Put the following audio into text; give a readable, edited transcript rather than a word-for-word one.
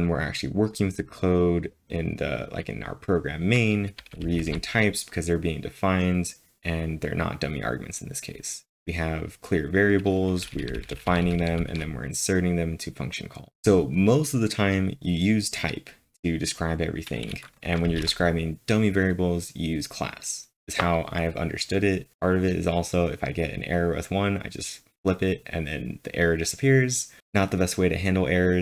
we're actually working with the code in like in our program main. We're using types because they're being defined and they're not dummy arguments in this case. We have clear variables, we're defining them, and then we're inserting them into function call. So most of the time you use type to describe everything. And when you're describing dummy variables, you use class. Is how I've understood it. Part of it is also if I get an error with one, I just flip it and then the error disappears. Not the best way to handle errors.